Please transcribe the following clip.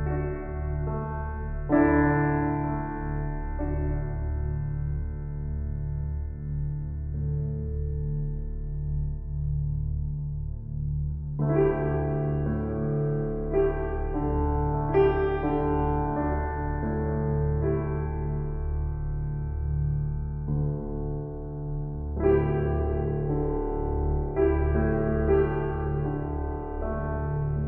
(no speech)